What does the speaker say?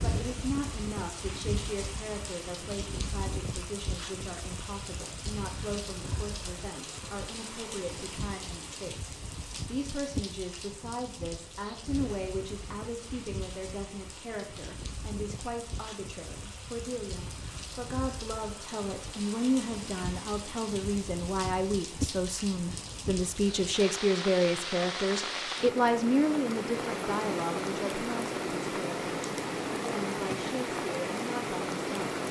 But it is not enough that Shakespeare's characters are placed in tragic positions which are impossible, do not flow from the course of events, are inappropriate to time and space. These personages, besides this, act in a way which is out of keeping with their definite character, and is quite arbitrary. Cordelia. For God's love, tell it, and when you have done, I'll tell the reason why I weep so soon. In the speech of Shakespeare's various characters, it lies merely in the different dialogue which are pronounced